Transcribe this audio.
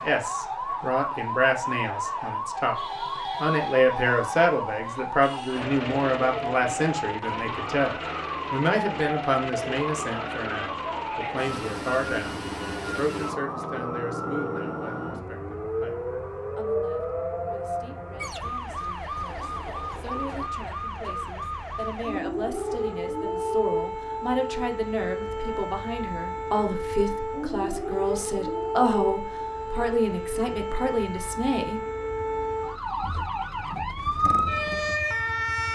S, wrought in brass nails, on its top. On it lay a pair of saddlebags that probably knew more about the last century than they could tell. We might have been upon this main ascent for an hour. The plains were far down. The broken surface down there is smooth now by the perspective. On the left were the steep red tombstones, so nearly tracked in places that a mare of less steadiness than the sorrel might have tried the nerve of the people behind her. All the fifth-class girls said, "Oh," partly in excitement, partly in dismay.